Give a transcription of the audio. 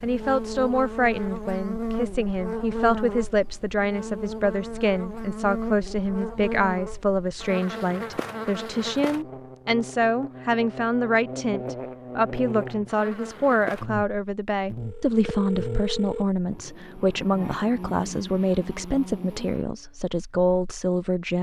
and he felt still more frightened when, kissing him, he felt with his lips the dryness of his brother's skin and saw close to him his big eyes full of a strange light. "There's Titian?" And so, having found the right tint, up he looked and saw to his horror a cloud over the bay. Relatively fond of personal ornaments, which among the higher classes were made of expensive materials, such as gold, silver, gems,